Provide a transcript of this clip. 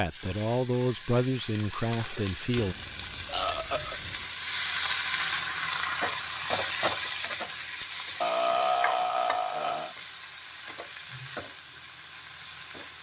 that all those brothers in craft and field